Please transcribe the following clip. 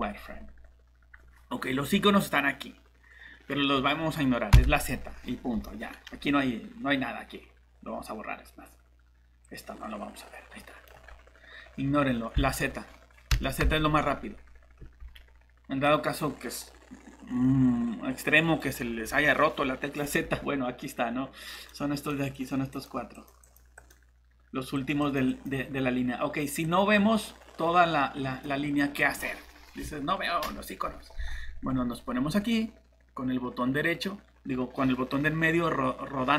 wireframe. Ok, los iconos están aquí, pero los vamos a ignorar. Es la Z y punto, ya. Aquí no hay nada aquí. Lo vamos a borrar, es más. Esta no lo vamos a ver, ahí está. Ignórenlo, la Z. La Z es lo más rápido. En dado caso que es extremo que se les haya roto la tecla Z, bueno, aquí está, ¿no? Son estos de aquí, son estos 4. Los últimos de la línea. Ok, si no vemos toda la línea, ¿qué hacer? Dices, no veo los iconos. Bueno, nos ponemos aquí con el botón derecho, digo, con el botón del medio rodando